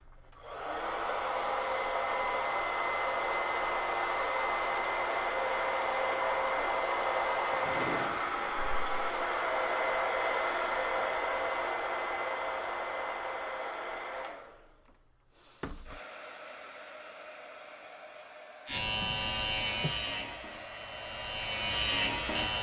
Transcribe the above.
(no speech)